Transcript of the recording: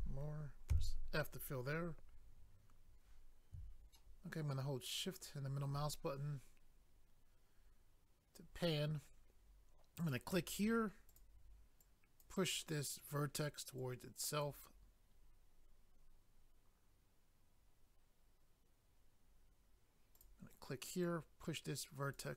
more. Press F to fill there. Okay, I'm going to hold Shift and the middle mouse button to pan. I'm going to click here, push this vertex towards itself. I'm going to click here, push this vertex